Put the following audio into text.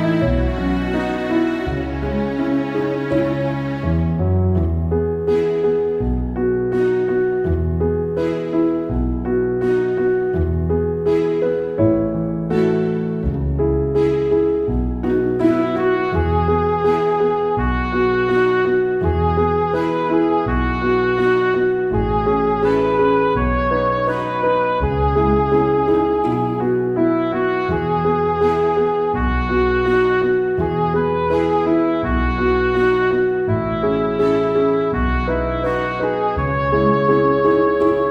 (no speech)